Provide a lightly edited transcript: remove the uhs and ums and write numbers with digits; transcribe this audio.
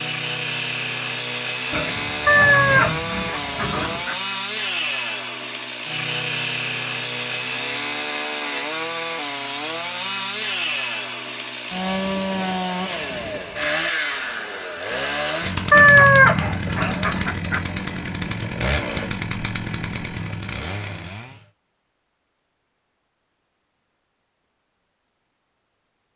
(no speech)